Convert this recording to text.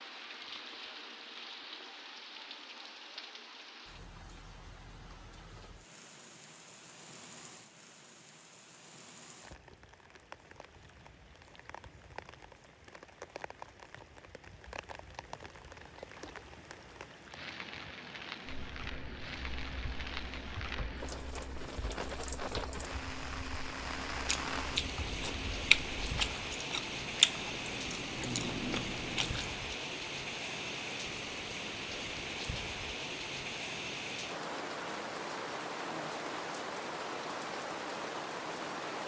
(no speech)